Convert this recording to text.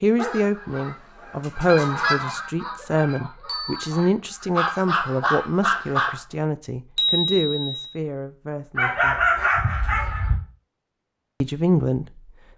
Here is the opening of a poem called A Street Sermon, which is an interesting example of what muscular Christianity can do in the sphere of verse making. Age of England.